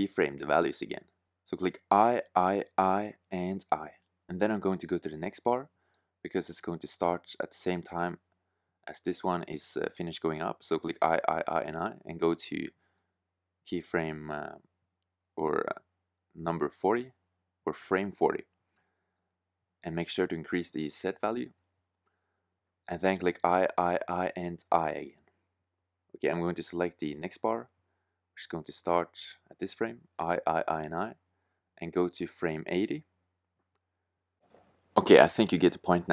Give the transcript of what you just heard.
keyframe the values again. So click I, and I. And then I'm going to go to the next bar, because it's going to start at the same time as this one is finished going up. So click I, and I, and go to keyframe number 40 or frame 40. And make sure to increase the set value. And then click I, and I again. Okay, I'm going to select the next bar, which is going to start at this frame, I, and I, and go to frame 80. Okay, I think you get the point now.